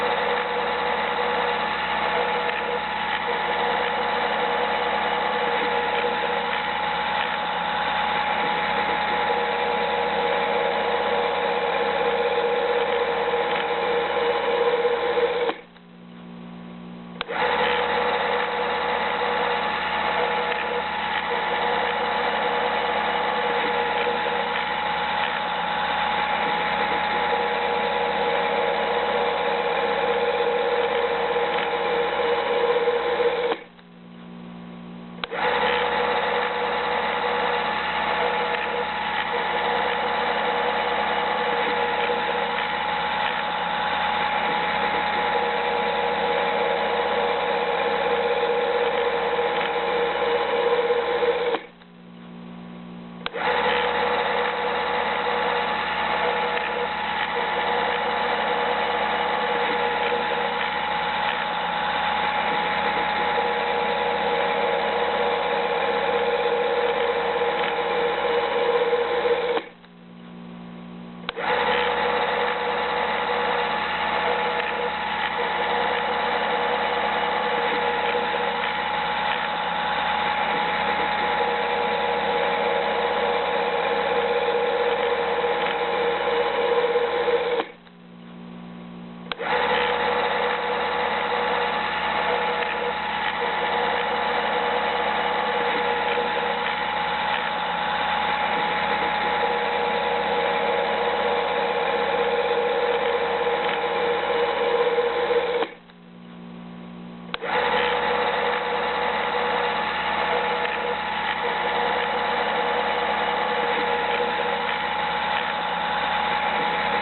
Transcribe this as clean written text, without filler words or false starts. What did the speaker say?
(no speech)